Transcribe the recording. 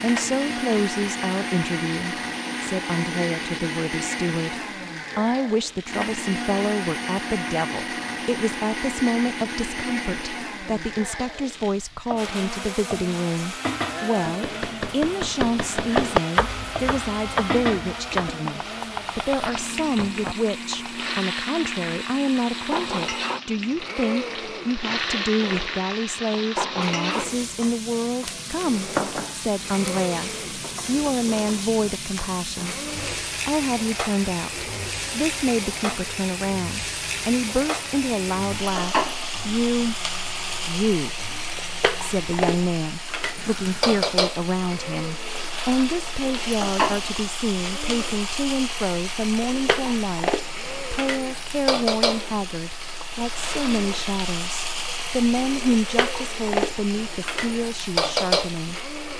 "And so closes our interview," said Andrea to the worthy steward. "I wish the troublesome fellow were at the devil." It was at this moment of discomfort that the inspector's voice called him to the visiting room. "Well, in the Champs-Élysées there resides a very rich gentleman, but there are some with which, on the contrary, I am not acquainted. Do you think you have to do with galley slaves or novices in the world?" "Come," said Andrea, "you are a man void of compassion. I'll have you turned out." This made the keeper turn around, and he burst into a loud laugh. You, said the young man, looking fearfully around him. On this paved yard are to be seen, pacing to and fro from morning till night, pale, careworn, and haggard, like so many shadows, the men whom justice holds beneath the steel she is sharpening.